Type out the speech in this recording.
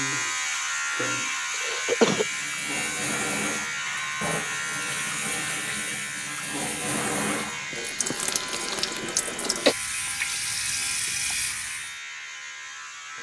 (no speech)